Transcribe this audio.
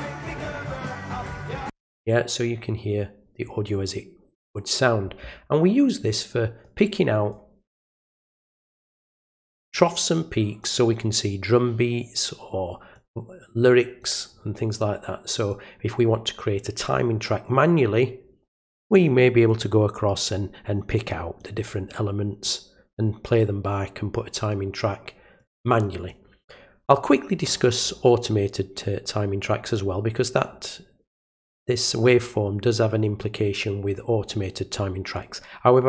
Yeah, so you can hear the audio as it would sound. And we use this for picking out troughs and peaks so we can see drum beats or lyrics and things like that. So if we want to create a timing track manually, we may be able to go across and pick out the different elements and play them back and put a timing track manually. I'll quickly discuss automated timing tracks as well, because this waveform does have an implication with automated timing tracks. However,